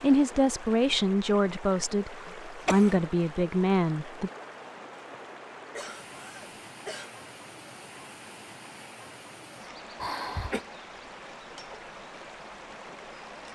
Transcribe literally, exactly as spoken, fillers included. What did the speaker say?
In his desperation, George boasted, "I'm gonna be a big man." The